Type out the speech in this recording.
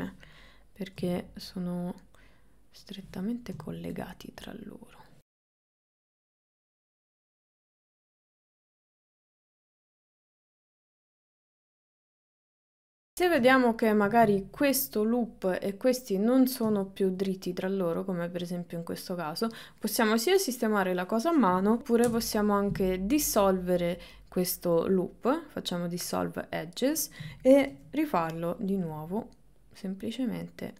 perché sono strettamente collegati tra loro. Se vediamo che magari questo loop e questi non sono più dritti tra loro, come per esempio in questo caso, possiamo sia sistemare la cosa a mano, oppure possiamo anche dissolvere questo loop, facciamo dissolve edges e rifarlo di nuovo semplicemente